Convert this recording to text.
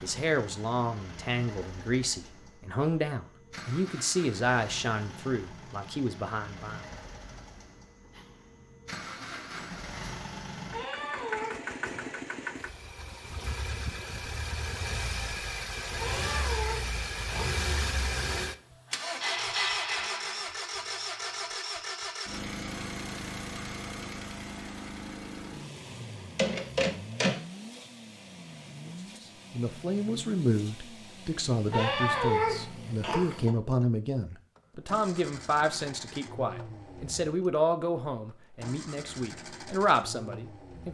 His hair was long and tangled and greasy, and hung down, and you could see his eyes shining through like he was behind mine. When the flame was removed, Dick saw the doctor's face, and the fear came upon him again. But Tom gave him 5 cents to keep quiet, and said we would all go home and meet next week and rob somebody